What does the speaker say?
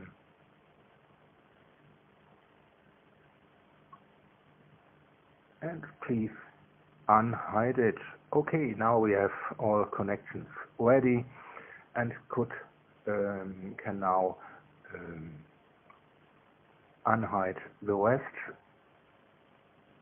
And please unhide it. Okay, now we have all connections ready and can now unhide the rest.